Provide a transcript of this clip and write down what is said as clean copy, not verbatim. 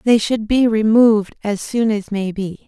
They should be removed as soon as may be.